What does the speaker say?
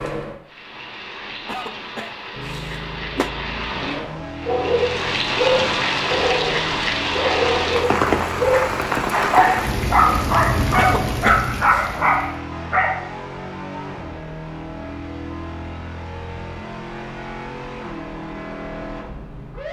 (no speech)